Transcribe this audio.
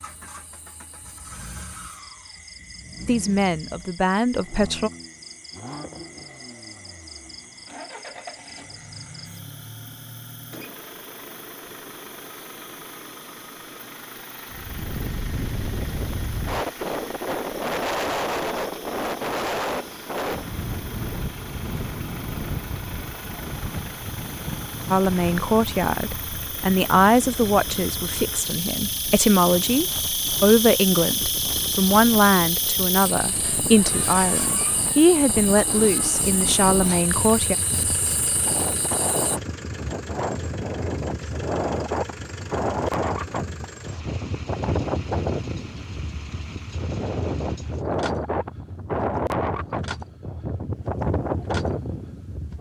These men of the band of Petrov Charlemagne courtyard, and the eyes of the watchers were fixed on him. Etymology: over England, from one land to another, into Ireland. He had been let loose in the Charlemagne courtyard.